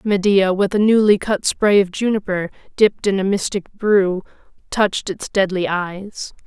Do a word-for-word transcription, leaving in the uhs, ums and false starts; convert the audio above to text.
Medea, with a newly cut spray of juniper dipped in a mystic brew, touched its deadly eyes.